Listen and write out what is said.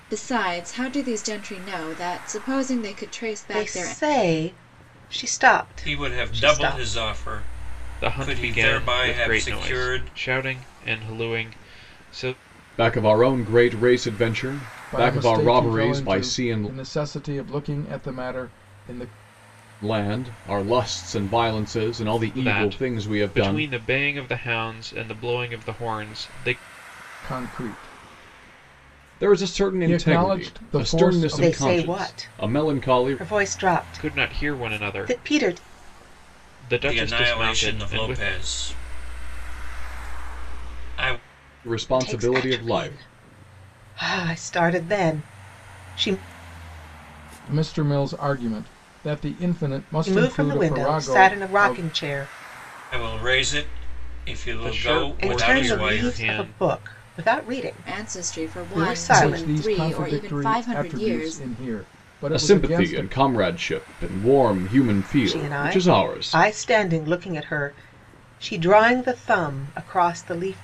Besides, how do these gentry know that, supposing they could trace back their... They say... She stopped. He would have doubled his offer. The hunt began with great noise, shouting and hallooing, so... Back of our own great race adventure, back of our robberies by sea and... The necessity of looking at the matter in the... land, our lusts and violences, and all the evil things we have done. Between the baying of the hounds and the blowing of the horns, they... Concrete. There is a certain integrity, a sternness of conscience, say what? A melancholy... Her voice dropped. Could not hear one another. Peter... The Duchess dismounted of Lopez. Responsibility of life. I started then. Mr. Mill's argument that the infinite must include moved from the window, sat in a rocking chair. I will raise it if you will go without his wife. Of a book, without reading. Ancestry for 1, 2, 3, or even 500 years. In here. But a sympathy and comradeship and warm human feel, which is ours. I standing looking at her, she drawing the thumb across the leaf